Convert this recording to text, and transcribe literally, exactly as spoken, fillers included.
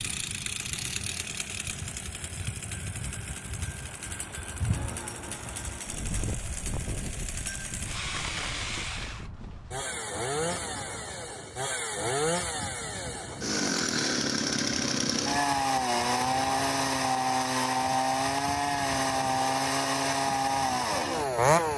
Huh?